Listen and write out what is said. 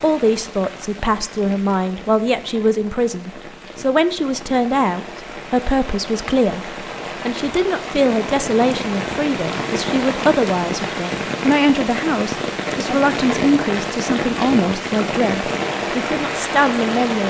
All these thoughts had passed through her mind while yet she was in prison, so when she was turned out, her purpose was clear, and she did not feel her desolation of freedom as she would otherwise have done. When I entered the house, this reluctance increased to something almost like dread. We could not stand the memory